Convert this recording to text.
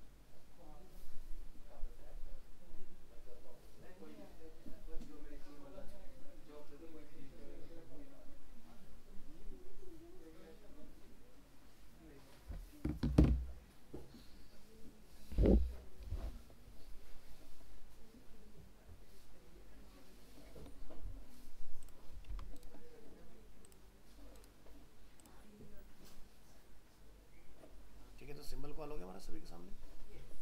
ठीक है, तो सिंबल कॉल हो गया हमारा सभी के सामने।